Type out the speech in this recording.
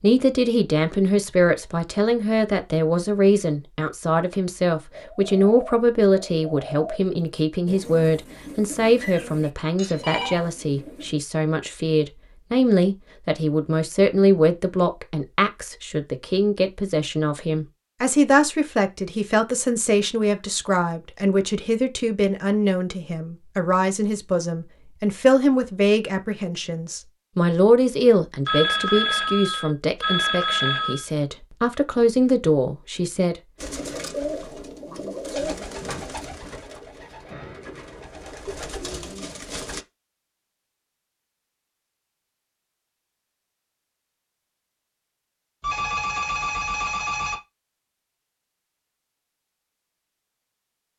Neither did he dampen her spirits by telling her that there was a reason outside of himself which in all probability would help him in keeping his word and save her from the pangs of that jealousy she so much feared, namely, that he would most certainly wed the block and axe should the king get possession of him. As he thus reflected, he felt the sensation we have described, and which had hitherto been unknown to him, arise in his bosom, and fill him with vague apprehensions. "My lord is ill, and begs to be excused from deck inspection," he said. After closing the door, she said,